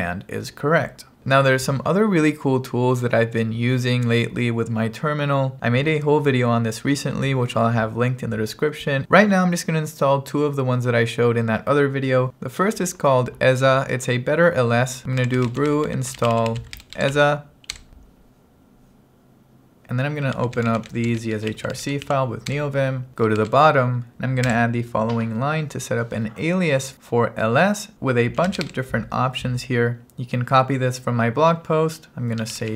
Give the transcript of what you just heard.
and is correct. Now there's some other really cool tools that I've been using lately with my terminal. I made a whole video on this recently, which I'll have linked in the description. Right now I'm just going to install two of the ones that I showed in that other video. The first is called Eza. It's a better ls. I'm going to do brew install Eza. And then I'm going to open up the ZSHRC file with NeoVim, go to the bottom, and I'm going to add the following line to set up an alias for ls with a bunch of different options here. You can copy this from my blog post. I'm going to save